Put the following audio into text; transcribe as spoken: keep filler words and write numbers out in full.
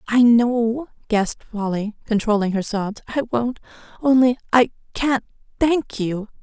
I know, gasped Polly, controlling her sobs. I won't. Only I can't thank you.